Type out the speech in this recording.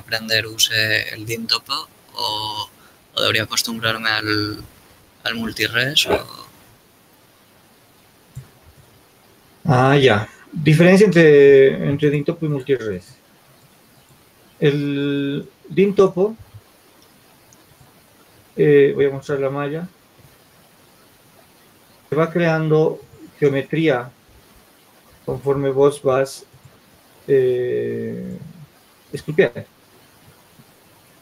aprender a usar el DIN-topo o debería acostumbrarme al multires o... Ya. Diferencia entre DIN-topo y multires. El DIN-topo, voy a mostrar la malla, se va creando geometría conforme vos vas esculpiendo.